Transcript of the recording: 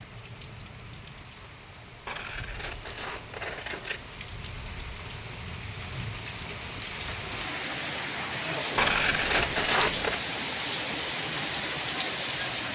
(no speech)